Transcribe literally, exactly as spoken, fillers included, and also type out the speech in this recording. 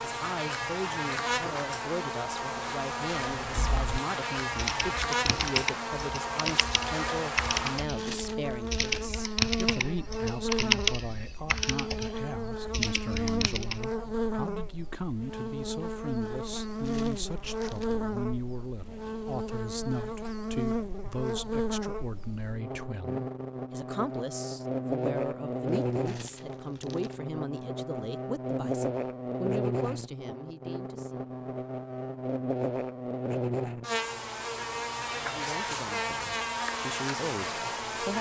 eyes bulging with terror avoided us with his right hand with a spasmodic movement, which disappeared to cover this honest, gentle, and now despairing face. "If it ain't asking what I ought not to ask, Mister Angelo, how did you come to be so friendless and in such trouble when you were little?" Author's note to Those Extraordinary Twin. His accomplice, the bearer of the meat boots, had come to wait for him on the edge of the lake with the bicycle. When we were close to him, he deigned to see. He wanted anything. Fishing's always